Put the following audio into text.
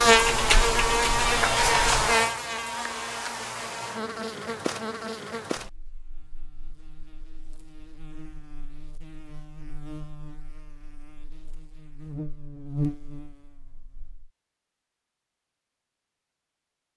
(no speech)